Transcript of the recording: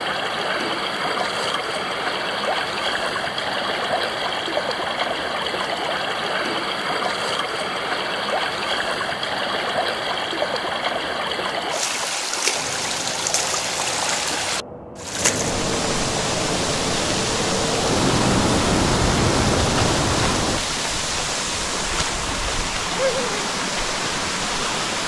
(no speech)